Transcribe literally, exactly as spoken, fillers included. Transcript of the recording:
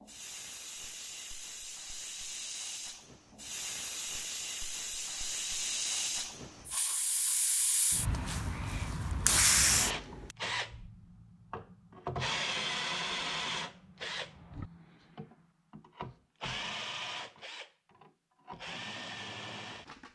(no speech)